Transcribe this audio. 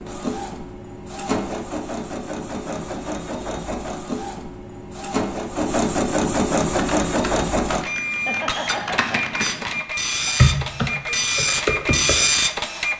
(no speech)